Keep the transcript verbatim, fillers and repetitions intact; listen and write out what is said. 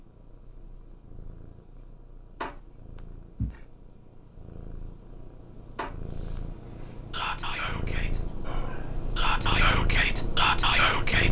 Not allocate. Not allocate. Not allocate.